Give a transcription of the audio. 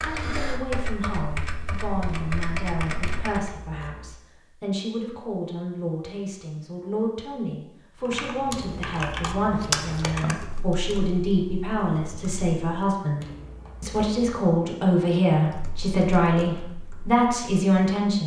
Away from home, gone on that errand with Percy perhaps, then she would have called on Lord Hastings or Lord Tony, for she wanted the help of one of these young men, or she would indeed be powerless to save her husband. "It's what it is called over here," she said dryly. "That is your intention.